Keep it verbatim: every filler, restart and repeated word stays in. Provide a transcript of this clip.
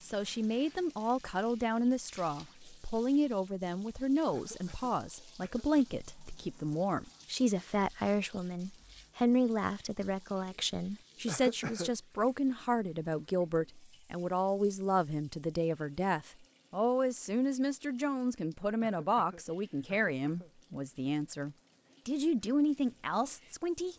So she made them all cuddle down in the straw, pulling it over them with her nose and paws like a blanket to keep them warm. She's a fat Irish woman. Henry laughed at the recollection. She said she was just broken-hearted about Gilbert and would always love him to the day of her death. "Oh, as soon as Mister Jones can put him in a box so we can carry him," was the answer. "Did you do anything else, Squinty?"